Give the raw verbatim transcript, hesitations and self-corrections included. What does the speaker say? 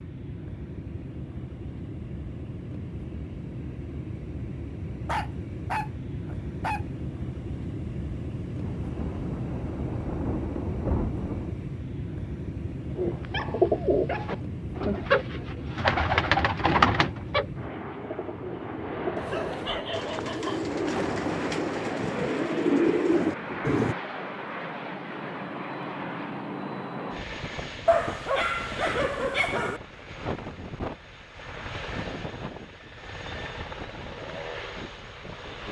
(no speech)